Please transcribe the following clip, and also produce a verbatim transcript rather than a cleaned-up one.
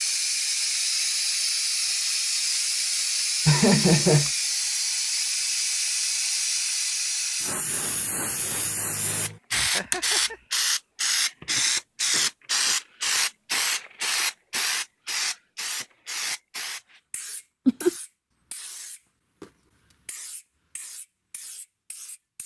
(no speech)